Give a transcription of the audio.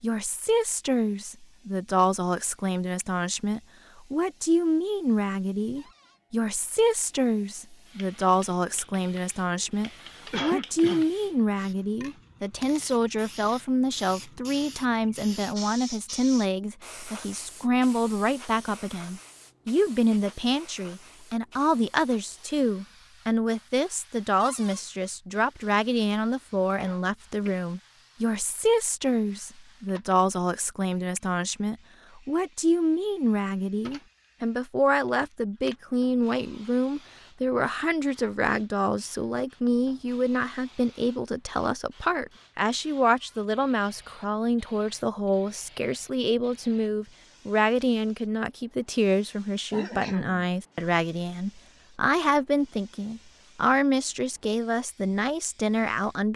"Your sisters!" the dolls all exclaimed in astonishment. "What do you mean, Raggedy?" "Your sisters!" the dolls all exclaimed in astonishment. "What do you mean, Raggedy?" The tin soldier fell from the shelf 3 times and bent one of his tin legs, but he scrambled right back up again. "You've been in the pantry, and all the others too." And with this, the doll's mistress dropped Raggedy Ann on the floor and left the room. "Your sisters!" the dolls all exclaimed in astonishment. "What do you mean, Raggedy?" And before I left the big clean white room, there were hundreds of rag dolls, so like me, you would not have been able to tell us apart. As she watched the little mouse crawling towards the hole, scarcely able to move, Raggedy Ann could not keep the tears from her shoe button eyes. Raggedy Ann, "I have been thinking. Our mistress gave us the nice dinner out under